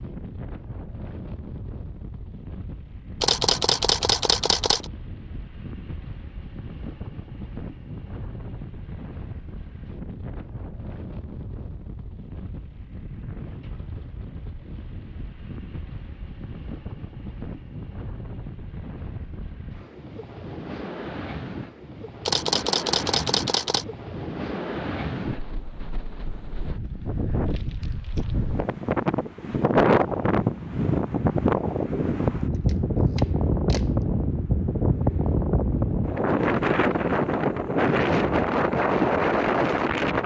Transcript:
(no speech)